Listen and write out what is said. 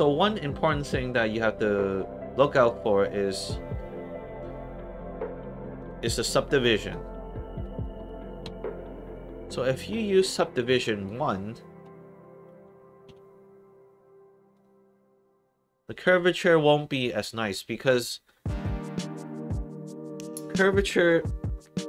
So one important thing that you have to look out for is the subdivision. So if you use subdivision 1, the curvature won't be as nice because curvature